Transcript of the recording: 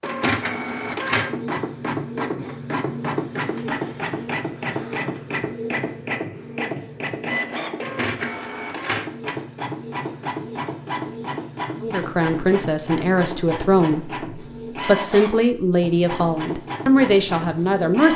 Younger crown princess and heiress to a throne, but simply Lady of Holland. Memory they shall have neither mercy